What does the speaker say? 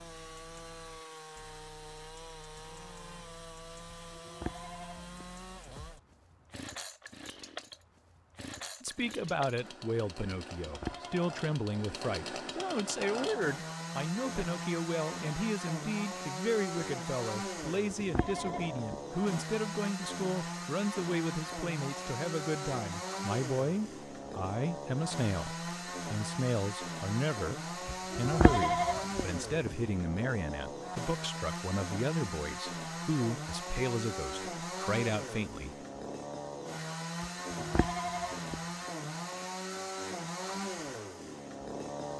Speak about it, wailed Pinocchio, still trembling with fright. Don't say a word. I know Pinocchio well, and he is indeed a very wicked fellow, lazy and disobedient, who instead of going to school, runs away with his playmates to have a good time. My boy, I am a snail, and snails are never in a hurry. But instead of hitting the marionette, the book struck one of the other boys, who, as pale as a ghost, cried out faintly,